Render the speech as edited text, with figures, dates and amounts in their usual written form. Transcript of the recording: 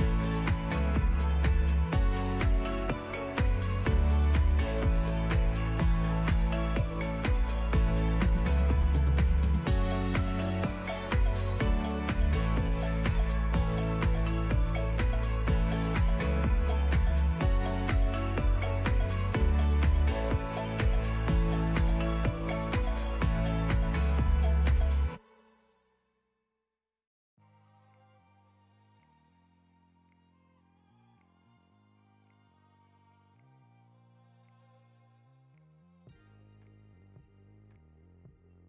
(no speech)